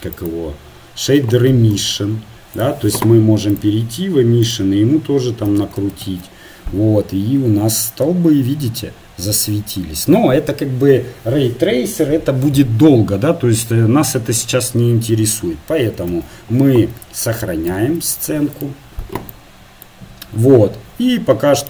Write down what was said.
shader emission, да, то есть мы можем перейти в emission и ему тоже там накрутить. Вот, и у нас столбы, видите, засветились. Но это как бы Ray Tracer, это будет долго, да, то есть нас это сейчас не интересует. Поэтому мы сохраняем сценку. Вот, и пока что